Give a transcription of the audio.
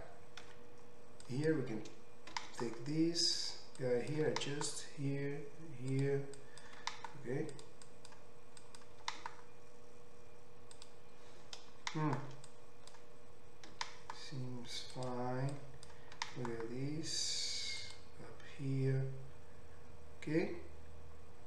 here we can take this guy here, adjust here, here, okay. Seems fine. Look at this up here, okay.